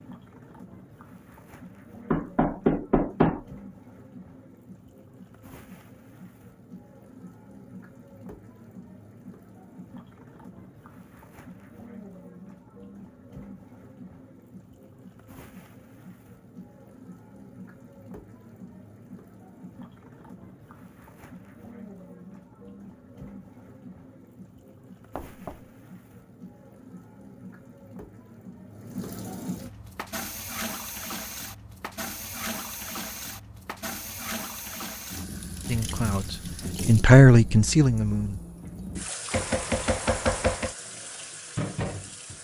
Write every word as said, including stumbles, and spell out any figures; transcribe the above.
Clouds, entirely concealing the moon.